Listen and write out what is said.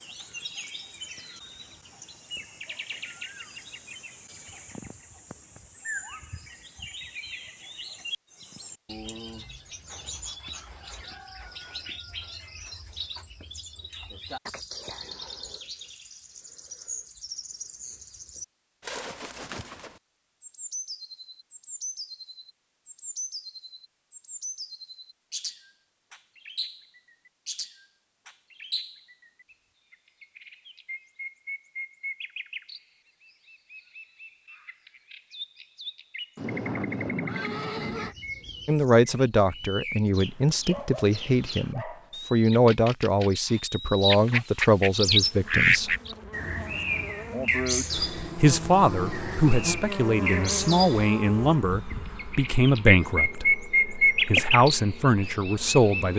The rights of a doctor, and you would instinctively hate him, for you know a doctor always seeks to prolong the troubles of his victims. His father, who had speculated in a small way in lumber, became a bankrupt. His house and furniture were sold by the